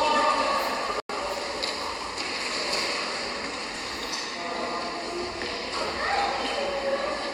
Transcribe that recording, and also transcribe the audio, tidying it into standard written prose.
(no speech)